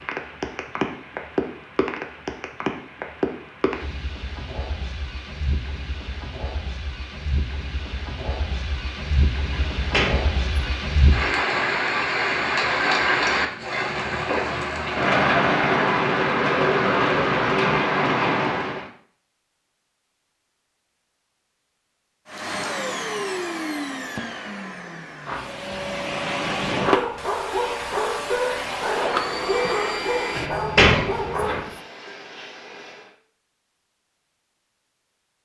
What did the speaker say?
(no speech)